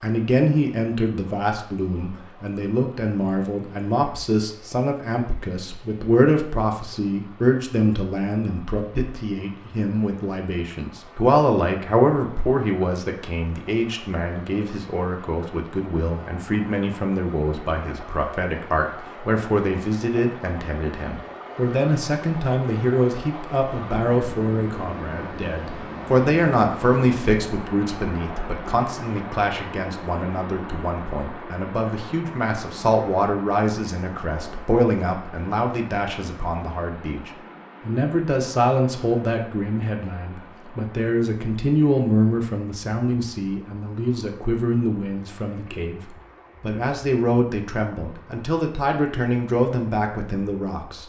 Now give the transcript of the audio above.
And again he entered the vast gloom, and they looked and marvelled, and Mopsus, son of Ampycus, with word of prophecy urged them to land and propitiate him with libations. To all alike, however poor he was that came, the aged man gave his oracles with good will, and freed many from their woes by his prophetic art, wherefore they visited and tended him. For then a second time the heroes heaped up a barrow for a comrade dead. For they are not firmly fixed with roots beneath, but constantly clash against one another to one point, and above the huge mass of salt water rises in a crest, boiling up, and loudly dashes upon the hard beach. And never does silence hold that grim headland, but there is a continual murmur from the sounding sea, and the leaves that quiver in the winds from the cave. But as they rowed they trembled, until the tide returning drove them back within the rocks.